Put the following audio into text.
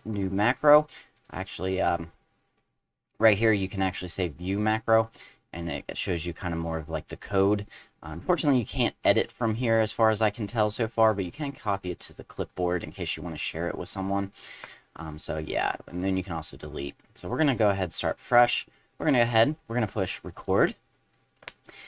new macro. Actually, right here you can actually say view macro, and it shows you kind of more of like the code. Unfortunately, you can't edit from here as far as I can tell so far, but you can copy it to the clipboard in case you want to share it with someone. So yeah, and then you can also delete. So we're going to go ahead and start fresh. We're going to go ahead, we're going to push record.